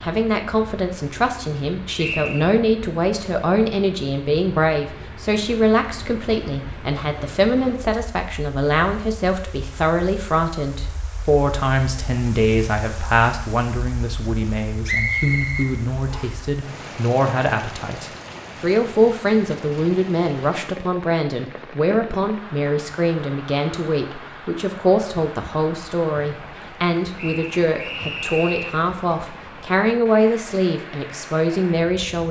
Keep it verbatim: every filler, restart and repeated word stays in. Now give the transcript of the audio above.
Having that confidence and trust in him, she felt no need to waste her own energy in being brave, so she relaxed completely and had the feminine satisfaction of allowing herself to be thoroughly frightened. Four times ten days I have passed wandering this woody maze, and human food nor tasted, nor had appetite. Three or four friends of the wounded man rushed upon Brandon, whereupon Mary screamed and began to weep, which of course told the whole story, and, with a jerk, had torn it half off, carrying away the sleeve and exposing Mary's shoulder.